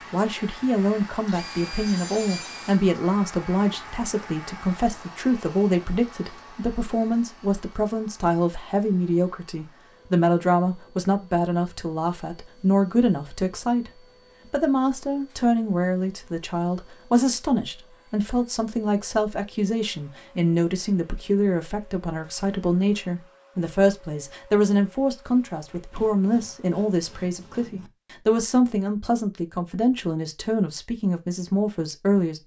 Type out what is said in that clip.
Why should he alone combat the opinion of all, and be at last obliged tacitly to confess the truth of all they predicted? The performance was the prevalent style of heavy mediocrity; the melodrama was not bad enough to laugh at, nor good enough to excite. But the master, turning wearily to the child, was astonished, and felt something like self accusation in noticing the peculiar effect upon her excitable nature. In the first place, there was an enforced contrast with poor Mliss in all this praise of Clytie. There was something unpleasantly confidential in his tone of speaking of Mrs. Morpher's earliest